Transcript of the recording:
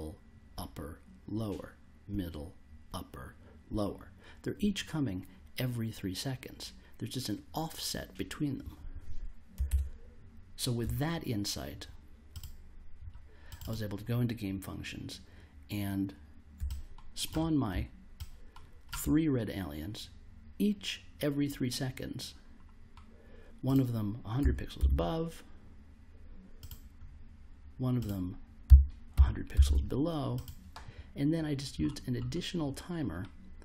upper, lower, middle, upper, lower. They're each coming every 3 seconds. There's just an offset between them. So with that insight, I was able to go into game functions and spawn my 3 red aliens, each every 3 seconds. One of them 100 pixels above, one of them 100 pixels below, and then I just used an additional timer